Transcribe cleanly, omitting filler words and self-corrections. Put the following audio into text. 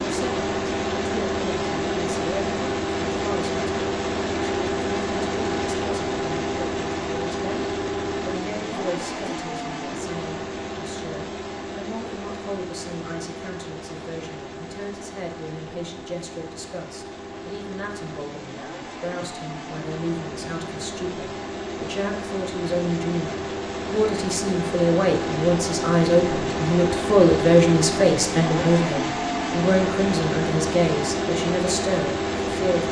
Icy countenance and version, he turned his head with an impatient gesture of disgust, but even that emboldened him, roused him by their movements out of his stupor. But Jack thought he was only dreaming, nor did he seem fully awake when once his eyes opened, and he looked full at Virginie's face bending over him, and growing crimson under his gaze, though she never stirred, for fear of